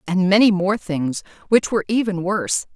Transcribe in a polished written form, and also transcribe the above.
and many more things, which were even worse.